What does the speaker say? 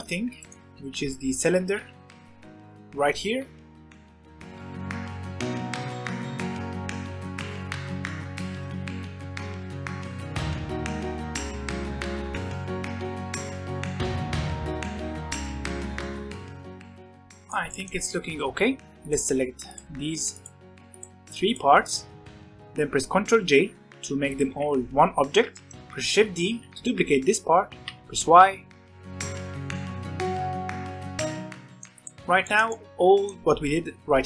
thing, which is the cylinder right here. I think it's looking okay. Let's select these 3 parts, then press Ctrl J to make them all one object. Press Shift D to duplicate this part, press Y. Right now, all what we did right